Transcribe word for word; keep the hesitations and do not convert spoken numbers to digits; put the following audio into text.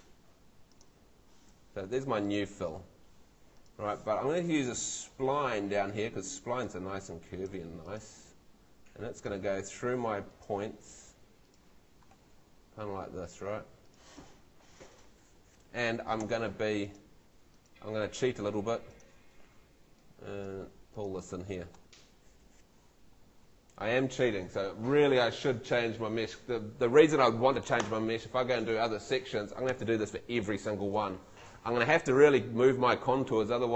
So there's my new fill. Right, but I'm going to use a spline down here because splines are nice and curvy and nice. And that's going to go through my points, kind of like this, right? And I'm going to be, I'm going to cheat a little bit and pull this in here. I am cheating, so really I should change my mesh. The, the reason I would want to change my mesh, if I go and do other sections, I'm going to have to do this for every single one. I'm going to have to really move my contours, otherwise